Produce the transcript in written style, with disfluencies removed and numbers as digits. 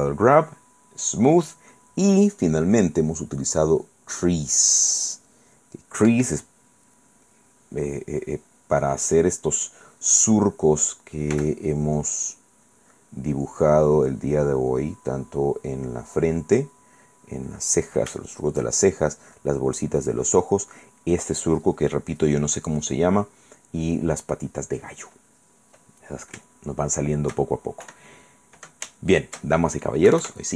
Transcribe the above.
grab, smooth, y finalmente hemos utilizado crease. Crease es para hacer estos surcos que hemos dibujado el día de hoy, tanto en la frente, en las cejas, los surcos de las cejas, las bolsitas de los ojos, este surco que repito yo no sé cómo se llama, y las patitas de gallo, esas que nos van saliendo poco a poco. Bien, damas y caballeros, hoy sí